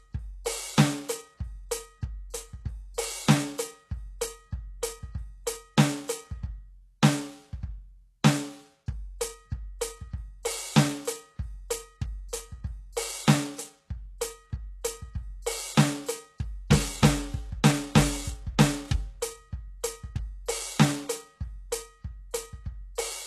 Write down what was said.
(no speech)